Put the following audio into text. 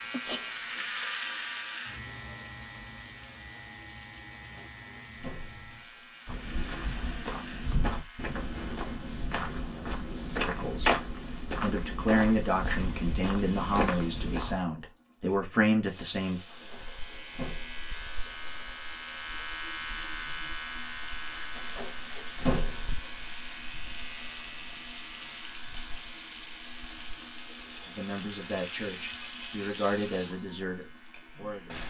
Articles, and of declaring the doctrine contained in the homilies to be sound. They were framed at the same the members of that church be regarded as a deserter or